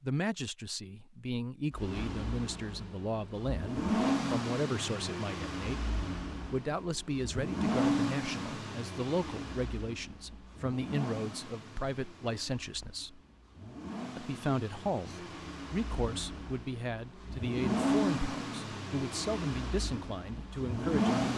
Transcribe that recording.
The magistracy, being equally the ministers of the law of the land, from whatever source it might emanate, would doubtless be as ready to guard the national as the local regulations from the inroads of private licentiousness. If be found at home, recourse would be had to the aid of foreign powers, who would seldom be disinclined to encourage